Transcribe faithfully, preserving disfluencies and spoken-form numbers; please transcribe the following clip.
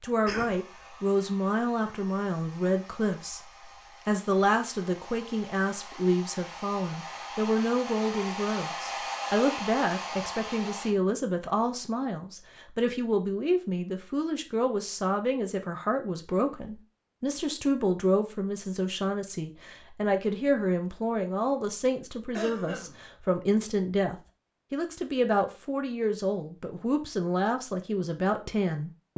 To our right rose mile after mile of red cliffs. As the last of the quaking asp leaves had fallen, there were no golden groves. I looked back, expecting to see Elizabeth all smiles, but if you will believe me, the foolish girl was sobbing as if her heart was broken. Mister Struble drove for Missus O'Shaughnessy, and I could hear her imploring all the saints to preserve us from instant death. He looks to be about forty years old, but whoops and laughs like he was about ten.